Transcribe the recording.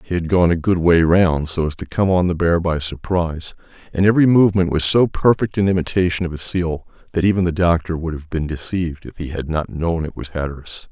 He had gone a good way round so as to come on the bear by surprise, and every movement was so perfect an imitation of a seal that even the doctor would have been deceived if he had not known it was Hatteras.